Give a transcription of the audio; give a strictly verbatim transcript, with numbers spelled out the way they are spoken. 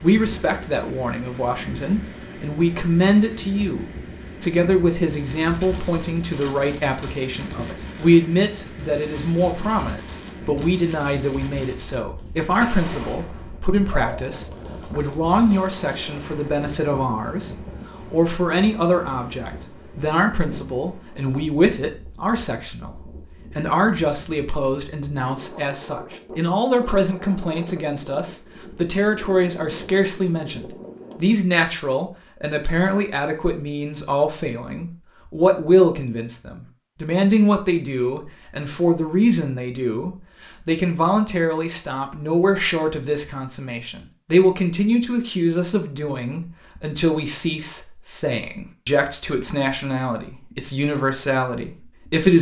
We respect that warning of Washington, and we commend it to you, together with his example pointing to the right application of it. We admit that it is more prominent, but we deny that we made it so. If our principle, put in practice, would wrong your section for the benefit of ours, or for any other object, then our principle, and we with it, are sectional, and are justly opposed and denounced as such. In all their present complaints against us, the territories are scarcely mentioned. These natural and apparently adequate means all failing, what will convince them? Demanding what they do, and for the reason they do, they can voluntarily stop nowhere short of this consummation. They will continue to accuse us of doing until we cease saying. Object to its nationality, its universality. If it is